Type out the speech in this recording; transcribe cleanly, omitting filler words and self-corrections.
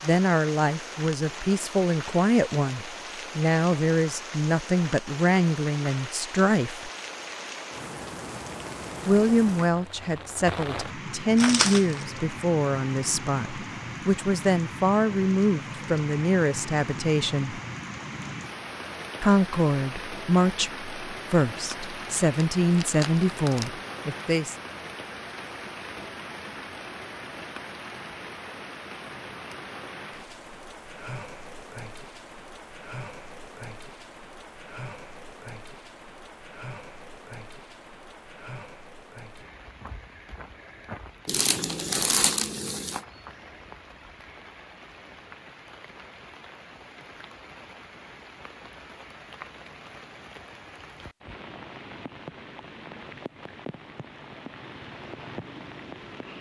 Then our life was a peaceful and quiet one. Now there is nothing but wrangling and strife. William Welch had settled 10 years before on this spot, which was then far removed from the nearest habitation. Concord, March 1st, 1774. If they